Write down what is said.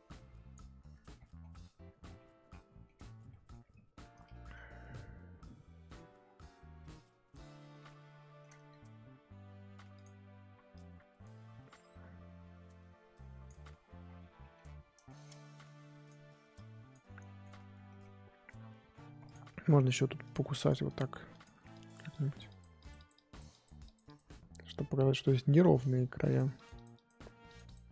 Можно еще тут покусать вот так, чтобы показать, что есть неровные края.